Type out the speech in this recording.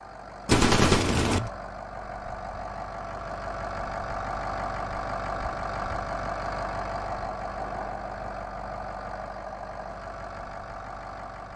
(no speech)